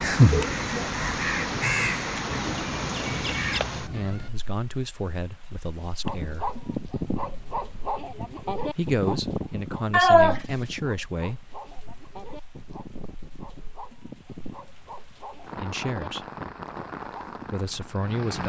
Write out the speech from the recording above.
hand has gone to his forehead with a lost air. He goes, in a condescending, amateurish way, in shares. Whether Sophronia was